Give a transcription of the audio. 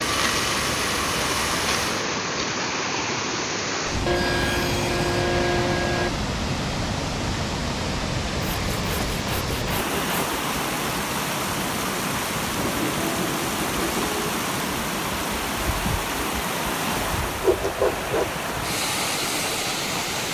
(no speech)